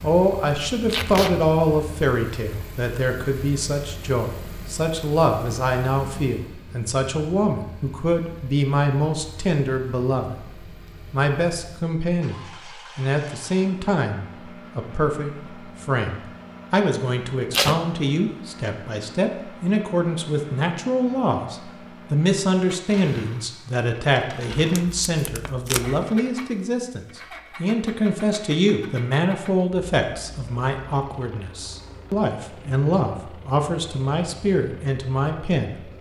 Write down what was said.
Oh, I should have thought it all a fairy tale, that there could be such joy, such love as I now feel, and such a woman who could be my most tender beloved, my best companion, and at the same time, a perfect friend. I was going to expound to you, step by step, in accordance with natural laws, the misunderstandings that attack the hidden center of the loveliest existence, and to confess to you the manifold effects of my awkwardness. Life and love offers to my spirit and to my pen